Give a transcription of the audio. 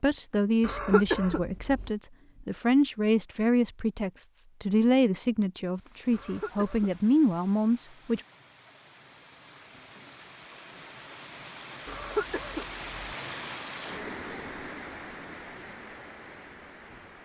But though these conditions were accepted, the French raised various pretexts to delay the signature of the treaty, hoping that meanwhile Mons, which